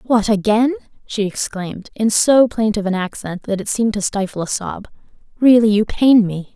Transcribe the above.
"What, again?" she exclaimed, in so plaintive an accent that it seemed to stifle a sob. "Really, you pain me."